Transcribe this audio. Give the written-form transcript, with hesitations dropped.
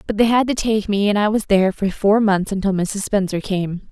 But they had to take me, and I was there for 4 months until Mrs. Spencer came.